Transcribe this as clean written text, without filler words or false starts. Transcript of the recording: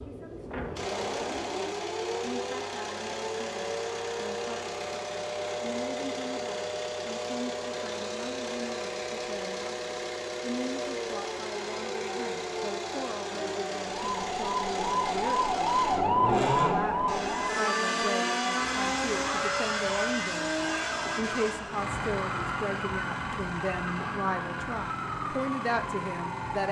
In case of hostilities breaking out between them and rival tribe, pointed out to him that